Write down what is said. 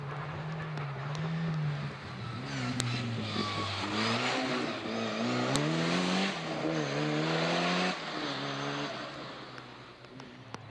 (no speech)